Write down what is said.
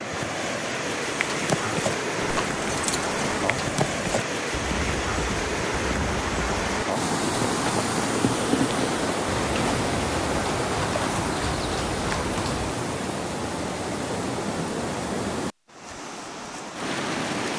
(no speech)